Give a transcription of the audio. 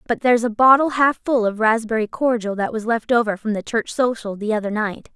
but there's a bottle half full of raspberry cordial that was left over from the church social the other night.